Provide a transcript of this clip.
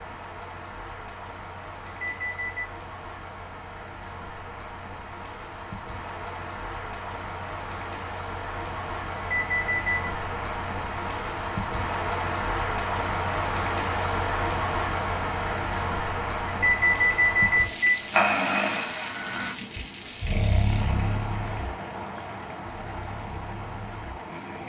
(no speech)